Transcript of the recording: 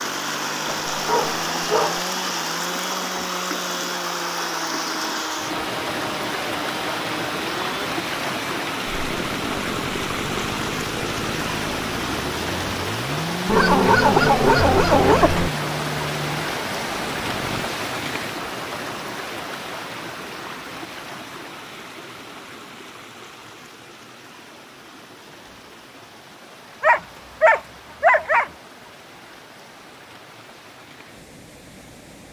(no speech)